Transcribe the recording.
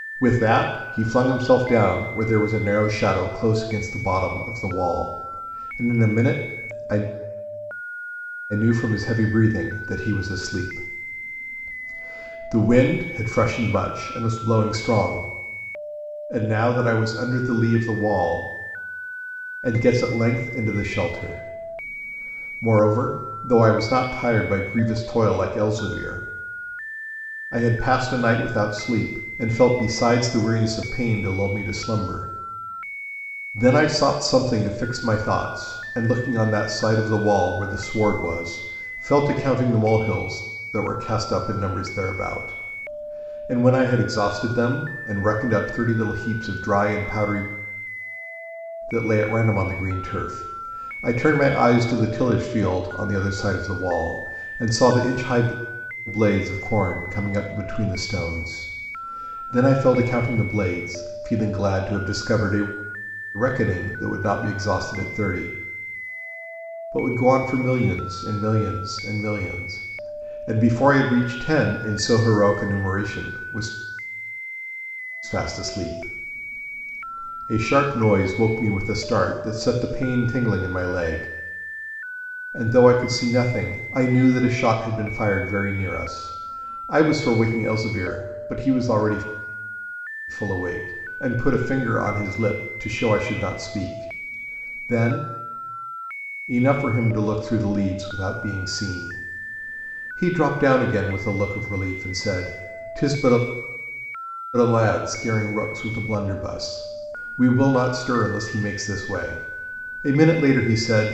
With that, he flung himself down where there was a narrow shadow close against the bottom of the wall, and in a minute I knew from his heavy breathing that he was asleep. The wind had freshened much and was blowing strong, and now that I was under the lee of the wall, and gets at length into the shelter. Moreover, though I was not tired by grievous toil like Elzevir, I had passed a night without sleep, and felt besides the weariness of pain to lull me to slumber. Then I sought something to fix my thoughts, and looking on that side of the wall where the sward was, fell to counting the molehills that were cast up in numbers thereabout. And when I had exhausted them, and reckoned up 30 little heaps of dry and powdery that lay at random on the green turf, I turned my eyes to the tillage field on the other side of the wall, and saw the inch-high blades of corn coming up between the stones. Then I fell to counting the blades, feeling glad to have discovered a reckoning that would not be exhausted at 30, but would go on for millions and millions and millions, and before I had reached 10 in so heroic a numeration, was fast asleep. A sharp noise woke me with a start that set the pain tingling in my leg, and though I could see nothing, I knew that a shot had been fired very near us. I was for waking Elzevir, but he was already full awake, and put a finger on his lip to show I should not speak. Then, enough for him to look through the leaves without being seen. He dropped down again with a look of relief and said, "'Tis but a lad scaring rooks with a blunderbuss. We will not stir unless he makes this way." A minute later he said,